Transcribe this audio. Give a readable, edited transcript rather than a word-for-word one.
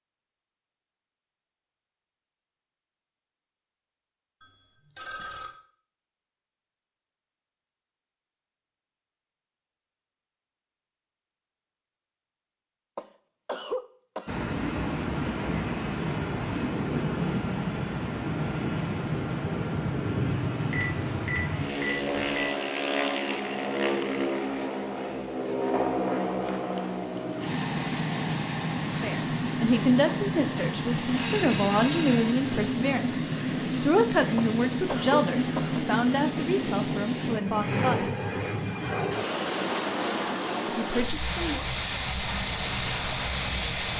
He conducted his search with considerable ingenuity and perseverance. Through a cousin who works with Gelder, he found out the retail firms who had bought the busts. He purchased them.